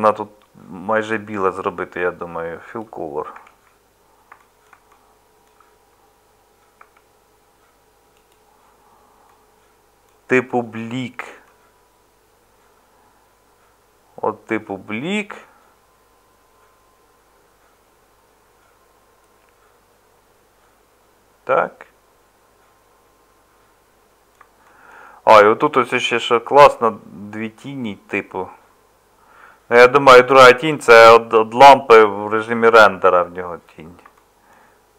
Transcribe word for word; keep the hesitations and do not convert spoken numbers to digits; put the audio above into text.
Вона тут майже біла зробити, я думаю, fill color. Типу блік. От типу блік. Так. А, і отут ось ще що класно, дві тіні, типу. Я думаю, друга тінь це від лампи в режимі рендера в нього тінь.